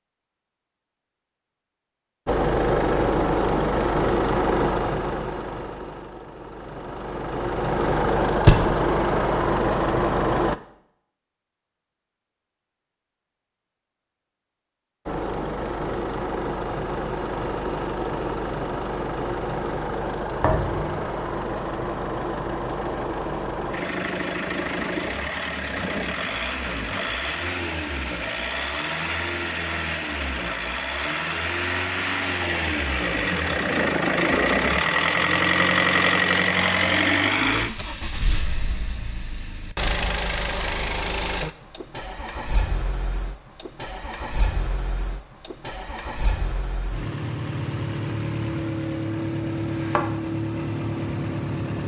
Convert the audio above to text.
(no speech)